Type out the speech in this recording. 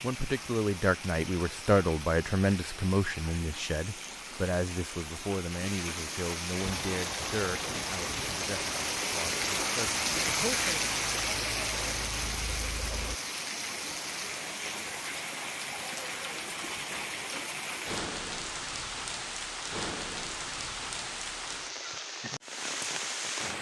One particularly dark night, we were startled by a tremendous commotion in this shed, but as this was before the man-eaters were killed, no one dared stir out of the